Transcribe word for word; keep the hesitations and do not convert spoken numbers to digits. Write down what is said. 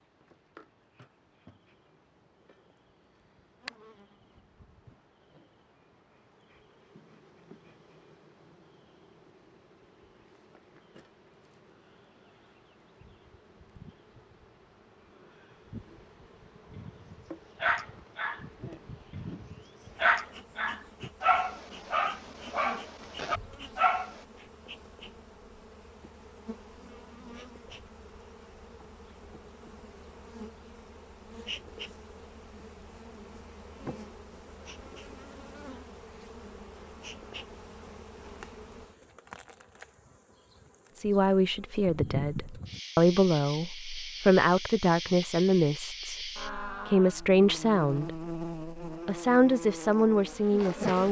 See why we should fear the dead. Valley below, from out the darkness and the mists, came a strange sound. A sound as if someone were singing a song